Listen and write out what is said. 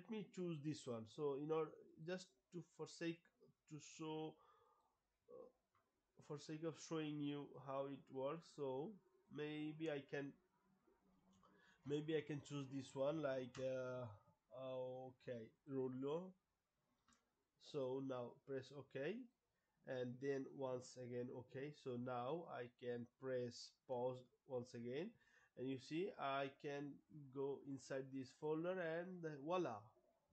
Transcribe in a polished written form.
let me choose this one. So in order just to for sake of showing you how it works, so maybe I can choose this one, like okay, Rollo. So now press OK, and then once again OK. So now I can press pause once again, and you see I can go inside this folder, and voila,